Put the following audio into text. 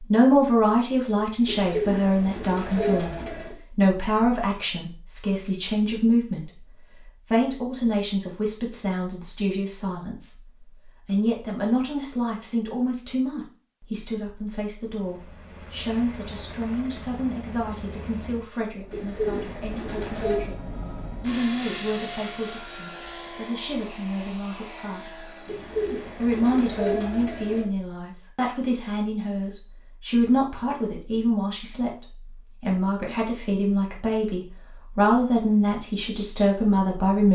No more variety of light and shade for her in that darkened room; no power of action, scarcely change of movement; faint alternations of whispered sound and studious silence. And yet that monotonous life seemed almost too much. He stood up and faced the door, showing such a strange sudden anxiety to conceal Frederick from the sight of any person who entered, even though it were the faithful Dixon, that a shiver came over Margaret's heart. It reminded her of a new fear in their lives, that with his hand in hers, she would not part with it even while she slept, and Margaret had to feed him like a baby, rather than that he should disturb her mother by removing